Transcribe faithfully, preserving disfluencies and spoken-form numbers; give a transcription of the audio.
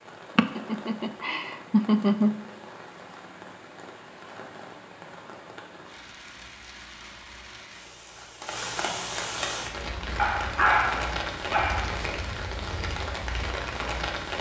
(no speech)